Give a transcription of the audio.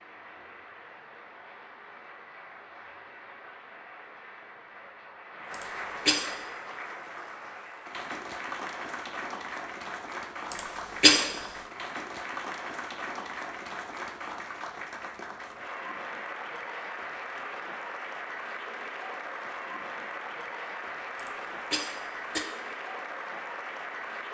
(no speech)